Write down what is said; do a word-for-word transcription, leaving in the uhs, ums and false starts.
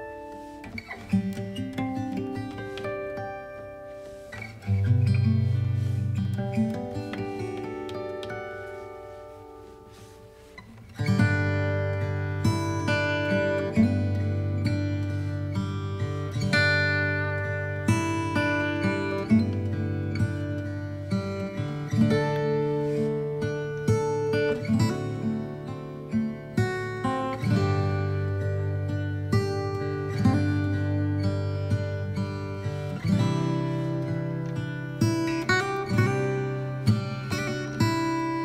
(no speech)